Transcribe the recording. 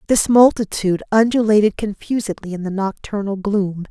This multitude undulated confusedly in the nocturnal gloom,